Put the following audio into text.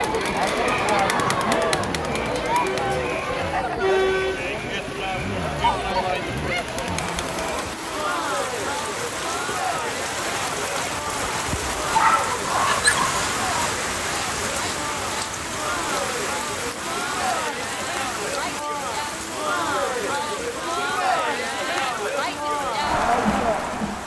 (no speech)